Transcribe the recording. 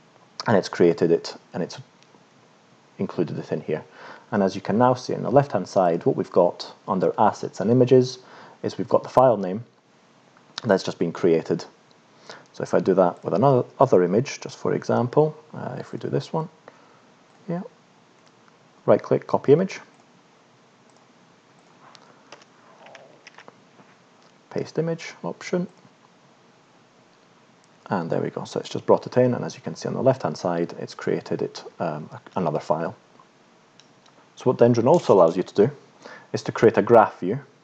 and it's created it, and it's included it in here. And as you can now see on the left hand side, what we've got under assets and images is we've got the file name that's just been created. So if I do that with another image, just for example, if we do this one, yeah, right click, copy image, paste image option, and there we go. So it's just brought it in, and as you can see on the left hand side, it's created it another file. So what Dendron also allows you to do is to create a graph view